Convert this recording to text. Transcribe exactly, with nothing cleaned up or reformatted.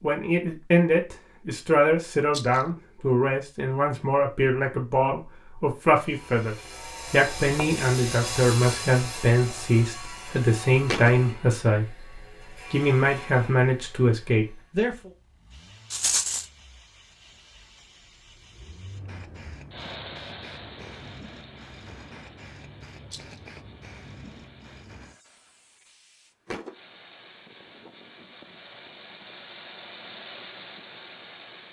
When it ended, Strutter settled down to rest and once more appeared like a ball of fluffy feathers. Jack Penny and the doctor must have been seized at the same time as I. Jimmy might have managed to escape. Therefore...